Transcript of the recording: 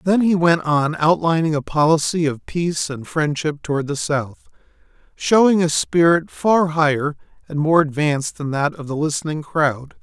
Then he went on outlining a policy of peace and friendship toward the South, showing a spirit far higher and more advanced than that of the listening crowd.